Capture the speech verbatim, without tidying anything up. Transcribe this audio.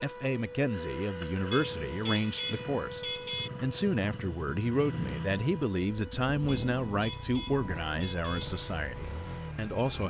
F A Mackenzie of the university arranged the course, and soon afterward he wrote me that he believes the time was now ripe to organize our society, and also